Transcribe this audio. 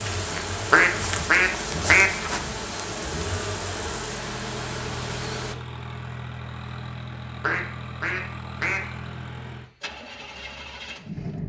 (no speech)